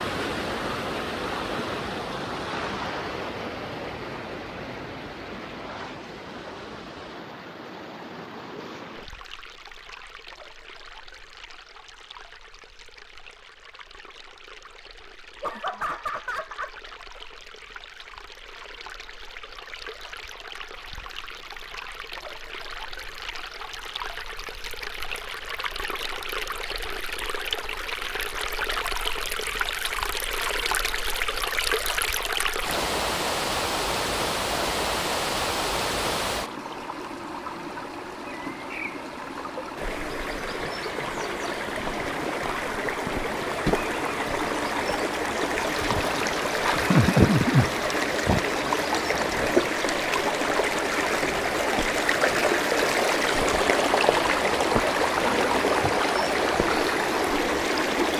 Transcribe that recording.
(no speech)